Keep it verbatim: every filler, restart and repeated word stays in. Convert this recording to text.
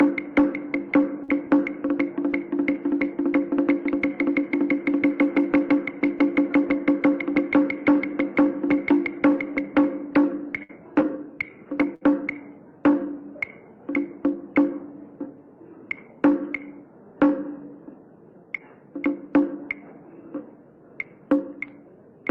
(no speech)